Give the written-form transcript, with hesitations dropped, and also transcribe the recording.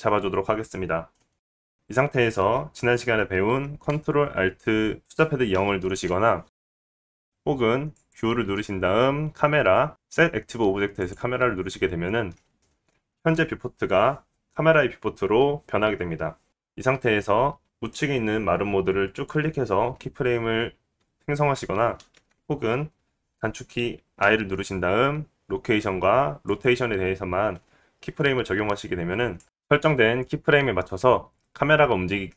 잡아주도록 하겠습니다. 이 상태에서 지난 시간에 배운 Ctrl Alt 숫자 패드 0을 누르시거나 혹은 뷰를 누르신 다음 카메라 Set Active Object에서 카메라를 누르시게 되면은 현재 뷰포트가 카메라의 뷰포트로 변하게 됩니다. 이 상태에서 우측에 있는 마른 모드를 쭉 클릭해서 키프레임을 생성하시거나 혹은 단축키 I를 누르신 다음 로케이션과 로테이션에 대해서만 키프레임을 적용하시게 되면은 설정된 키프레임에 맞춰서 카메라가 움직이기